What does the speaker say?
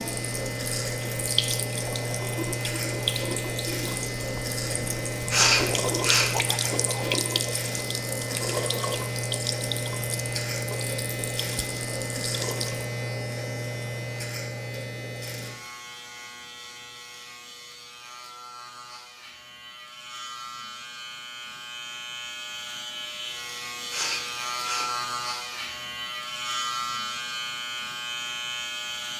(no speech)